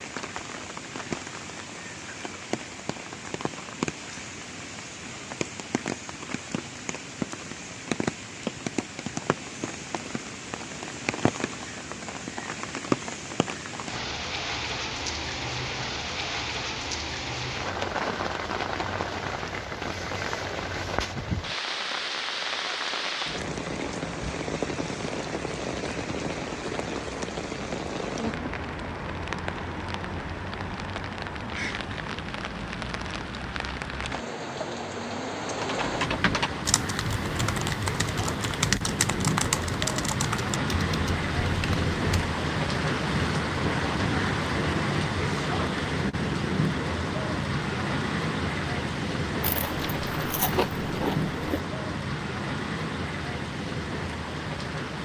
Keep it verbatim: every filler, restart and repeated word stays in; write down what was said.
(no speech)